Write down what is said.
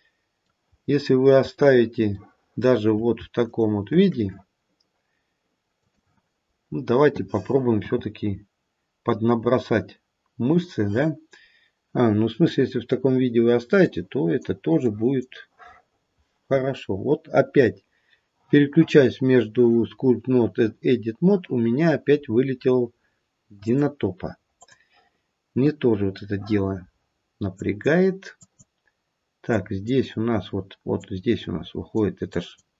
Если вы оставите даже вот в таком вот виде, ну, давайте попробуем все-таки поднабросать мышцы, да? Ну, в смысле, если в таком виде вы оставите, то это тоже будет хорошо. Вот опять, переключаясь между Sculpt Mode и Edit Mode, у меня опять вылетел Динотопа. Мне тоже вот это дело напрягает. Так, здесь у нас вот здесь у нас выходит, это ж